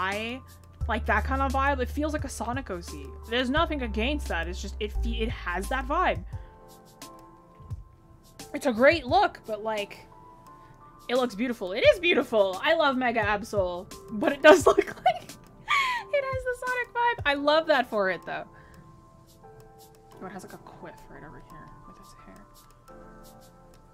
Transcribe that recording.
like that kind of vibe. It feels like a Sonic OC. There's nothing against that. It's just, it has that vibe. It's a great look, but like, it looks beautiful. It is beautiful. I love Mega Absol, but it does look like it has the Sonic vibe. I love that for it though. Oh, it has like a quiff right over here with its hair.